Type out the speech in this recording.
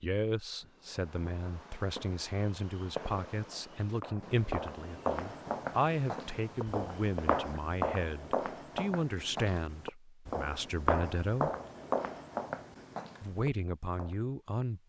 "Yes," said the man, thrusting his hands into his pockets and looking impudently at me. "I have taken the whim into my head. Do you understand, Master Benedetto? Waiting upon you on